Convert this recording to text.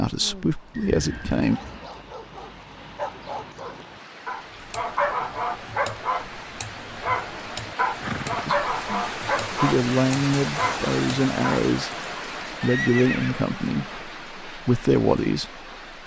out as swiftly as it came. We were laying their bows and arrows regularly in company with their waddies.